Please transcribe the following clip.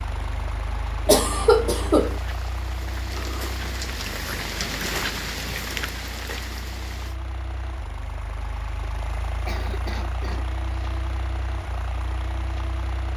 (no speech)